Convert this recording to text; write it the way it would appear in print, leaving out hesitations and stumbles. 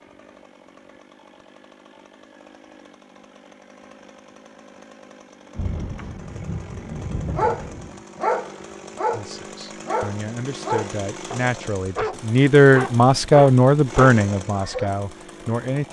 Understood that naturally neither Moscow nor the burning of Moscow nor anything